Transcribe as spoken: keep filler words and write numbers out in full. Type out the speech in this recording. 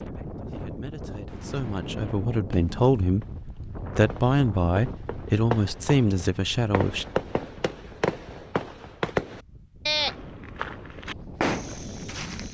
He had meditated so much over what had been told him, that by and by it almost seemed as if a shadow of